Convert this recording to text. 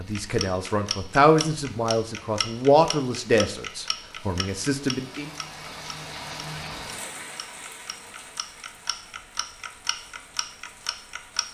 These canals run for thousands of miles across waterless deserts, forming a system in